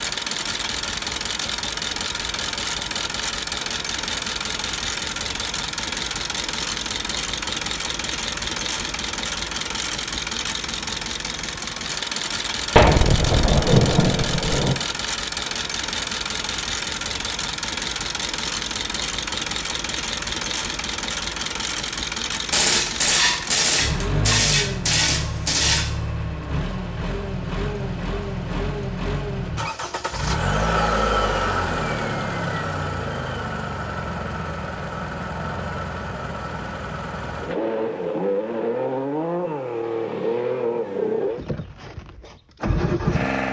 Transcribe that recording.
(no speech)